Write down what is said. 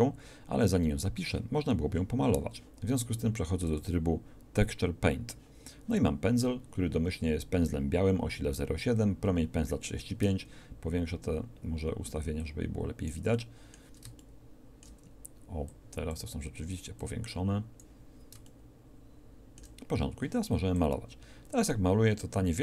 ale zanim ją zapiszę, można byłoby ją pomalować. W związku z tym przechodzę do trybu Texture Paint. No i mam pędzel, który domyślnie jest pędzlem białym o sile 0,7, promień pędzla 35. Powiększę te może ustawienia, żeby było lepiej widać. O, teraz to są rzeczywiście powiększone. W porządku, i teraz możemy malować. Teraz jak maluję, to ta niewielka